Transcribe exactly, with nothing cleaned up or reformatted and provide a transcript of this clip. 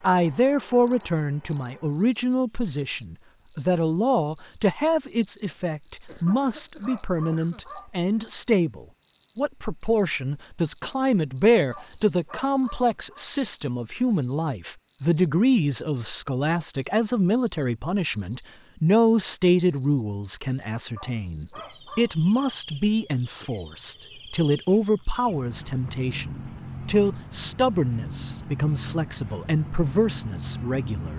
I therefore return to my original position, that a law, to have its effect, must be permanent and stable. What proportion does climate bear to the complex system of human life, the degrees of scholastic as of military punishment, no stated rules can ascertain. It must be enforced till it overpowers temptation, till stubbornness becomes flexible and perverseness regular.